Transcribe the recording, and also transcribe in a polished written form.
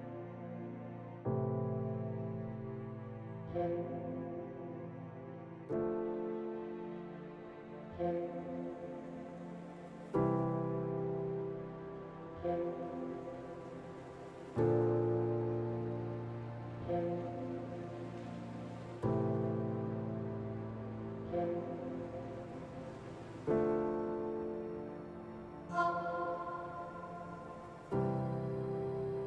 (no speech)